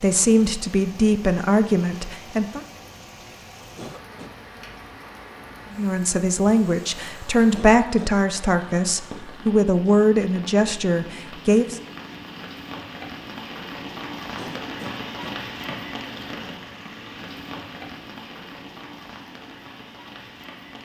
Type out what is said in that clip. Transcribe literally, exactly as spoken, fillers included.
They seemed to be deep in argument, and ignorance of his language, turned back to Aristarchus, who with a word and a gesture gave